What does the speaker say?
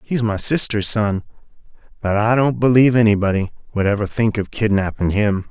He's my sister's son, but I don't believe anybody would ever think of kidnapping him.